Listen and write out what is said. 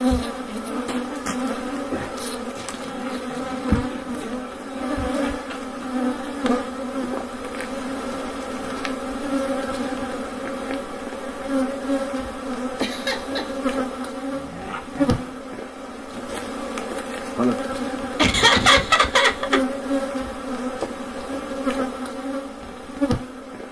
(no speech)